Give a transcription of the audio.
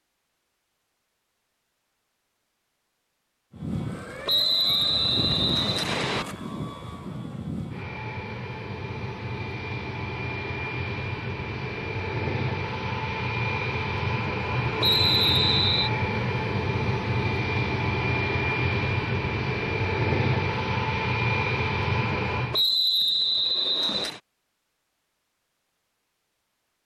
(no speech)